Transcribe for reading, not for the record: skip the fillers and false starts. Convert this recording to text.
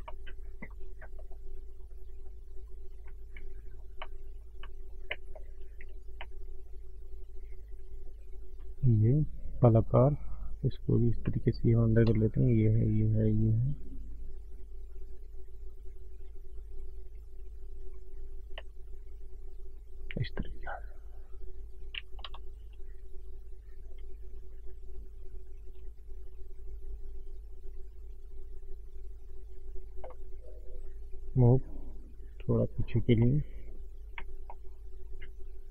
ये पलाकार, इसको भी इस तरीके से अंदर कर लेते हैं। ये है, ये है, ये है। इस तरीके मूव थोड़ा पीछे के लिए।